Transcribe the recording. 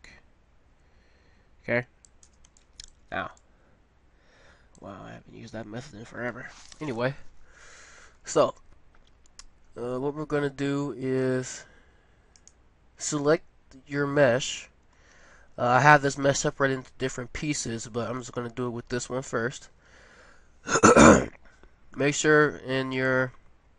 Okay? Now. Wow, I haven't used that method in forever. Anyway. So. What we're going to do is select your mesh. I have this mesh separated into different pieces, but I'm just going to do it with this one first. Make sure in your